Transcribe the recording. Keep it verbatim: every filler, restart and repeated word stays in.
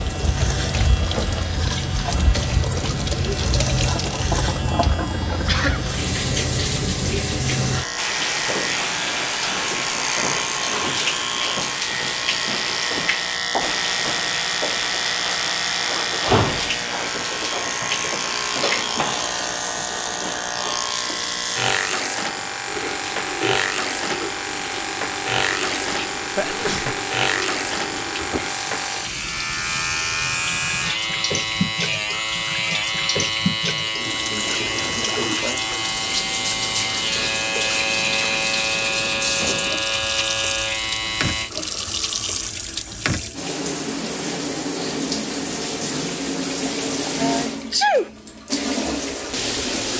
Shoo!